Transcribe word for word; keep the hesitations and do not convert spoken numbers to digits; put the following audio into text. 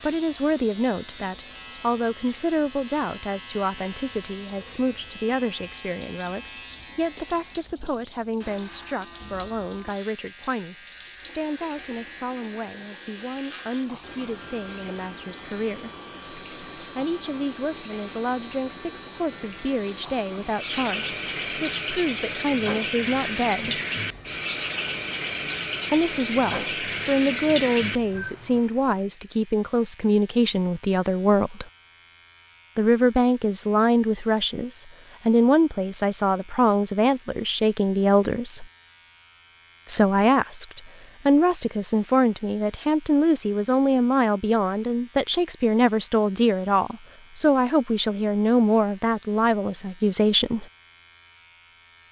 But it is worthy of note that, although considerable doubt as to authenticity has smooched the other Shakespearean relics, yet the fact of the poet having been struck for a loan by Richard Quiney stands out in a solemn way as the one undisputed thing in the master's career. And each of these workmen is allowed to drink six quarts of beer each day without charge, which proves that kindliness is not dead. And this is well, for in the good old days it seemed wise to keep in close communication with the other world. The river bank is lined with rushes, and in one place I saw the prongs of antlers shaking the elders. So I asked, and Rusticus informed me that Hampton Lucy was only a mile beyond, and that Shakespeare never stole deer at all, so I hope we shall hear no more of that libelous accusation.